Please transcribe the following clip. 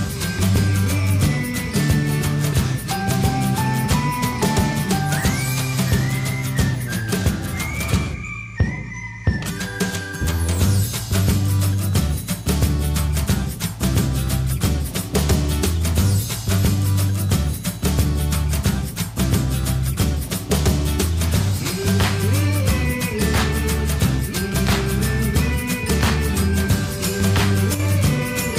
(no speech)